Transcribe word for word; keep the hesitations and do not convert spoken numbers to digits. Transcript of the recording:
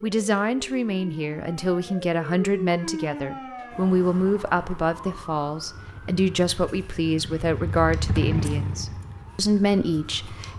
We designed to remain here until we can get a hundred men together, when we will move up above the falls and do just what we please without regard to the Indians. Thousand men each,